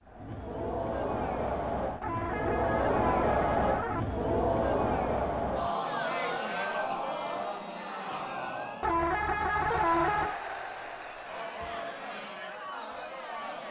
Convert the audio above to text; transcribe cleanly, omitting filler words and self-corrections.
(no speech)